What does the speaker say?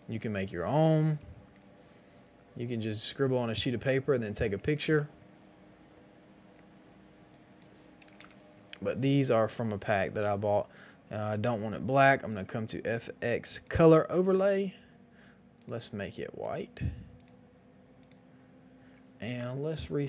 You can make your own. You can just scribble on a sheet of paper and then take a picture. But these are from a pack that I bought. I don't want it black. I'm going to come to FX color overlay. Let's make it white. And let's